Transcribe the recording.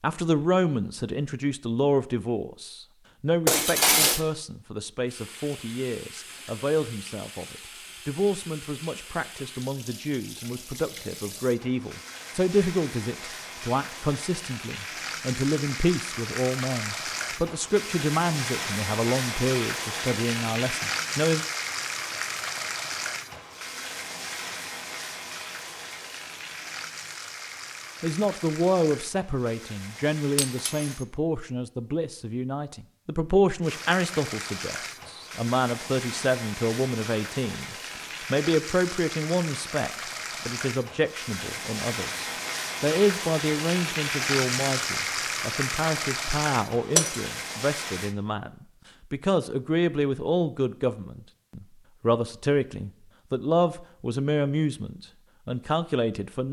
After the Romans had introduced the law of divorce, no respectable person for the space of 40 years availed himself of it. Divorcement was much practised among the Jews and was productive of great evil. So difficult is it to act consistently and to live in peace with all men. But the Scripture demands it, and we have a long period for studying our lesson. Now, is not the woe of separating generally in the same proportion as the bliss of uniting? The proportion which Aristotle suggests, a man of 37 to a woman of 18, may be appropriate in one respect, but it is objectionable in others. There is, by the arrangement of the Almighty, a comparative power or influence vested in the man, because, agreeably with all good government, rather satirically, that love was a mere amusement, and calculated for